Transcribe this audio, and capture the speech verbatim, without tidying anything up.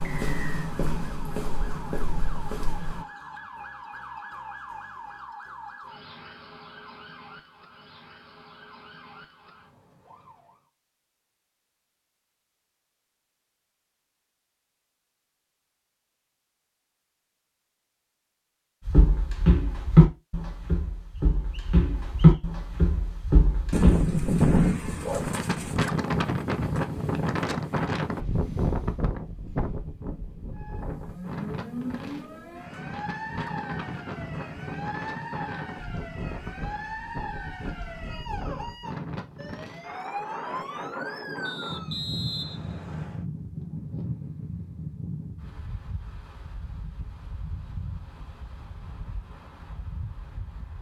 (no speech)